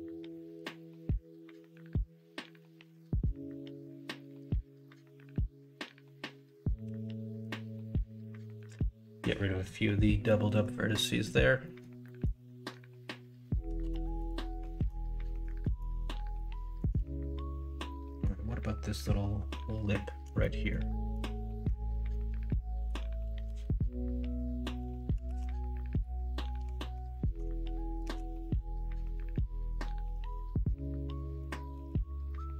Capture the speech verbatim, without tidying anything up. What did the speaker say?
Get rid of a few of the doubled up vertices there. What about this little lip right here?